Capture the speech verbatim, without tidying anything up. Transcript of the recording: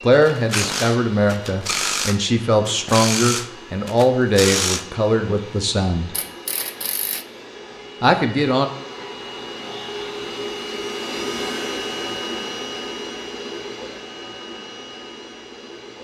Claire had discovered America, and she felt stronger, and all her days were colored with the sun. I could get on.